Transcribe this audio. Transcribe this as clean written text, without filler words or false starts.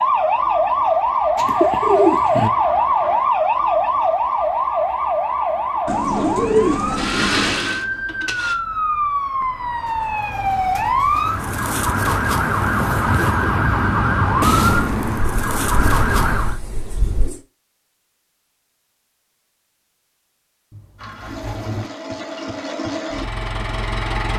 (no speech)